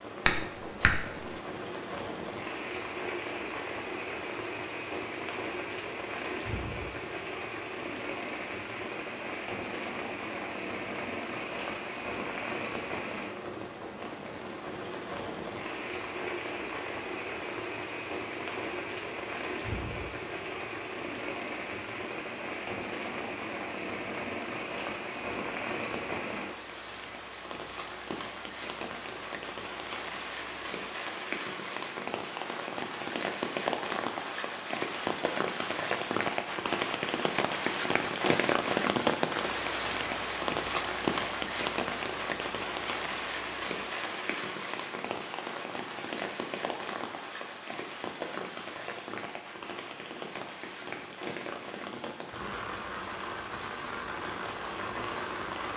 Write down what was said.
(no speech)